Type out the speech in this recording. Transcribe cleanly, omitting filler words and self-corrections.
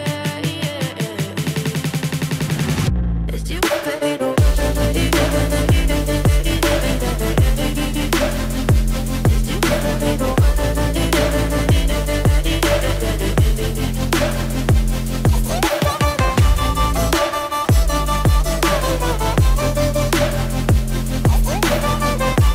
(no speech)